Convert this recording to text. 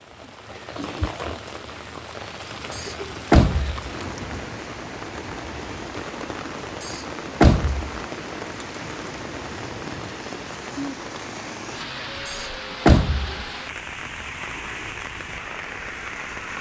(no speech)